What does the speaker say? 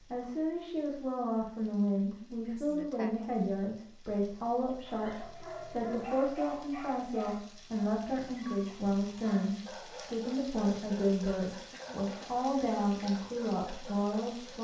As soon as she was well off from the wind, we flew away to Head yards, braced all up sharp, set the foresail and trysail, and left our anchorage well astern, keeping the point a good berth, worked all down, and flew up, royals, &c.